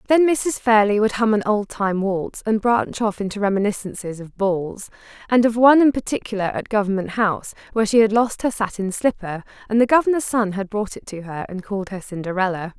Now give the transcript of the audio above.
Then Mrs. Fairlie would hum an old-time waltz and branch off into reminiscences of balls, and of one in particular at Government House, where she had lost her satin slipper, and the governor's son had brought it to her and called her Cinderella.